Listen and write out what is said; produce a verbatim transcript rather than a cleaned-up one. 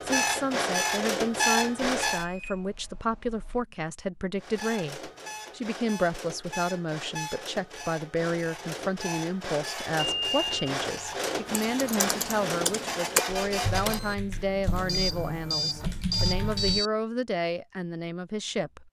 Since sunset, there had been signs in the sky from which the popular forecast had predicted rain. She became breathless without emotion, but checked by the barrier, confronting an impulse to ask, "What changes?" She commanded him to tell her which was the glorious Valentine's Day of our naval annals, the name of the hero of the day, and the name of his ship.